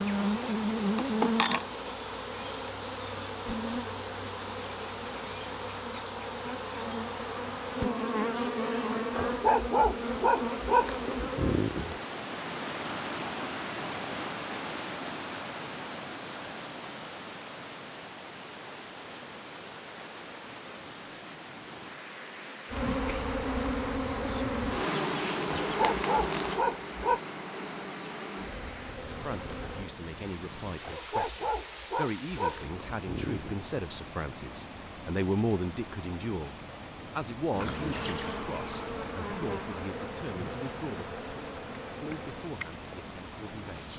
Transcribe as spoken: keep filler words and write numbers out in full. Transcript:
Francis refused to make any reply to his question. Very evil things had in truth been said of Sir Francis, and they were more than Dick could endure. As it was, he was simply cross, and thought that he had determined to withdraw the proposal, closed beforehand to the attempt would be vain.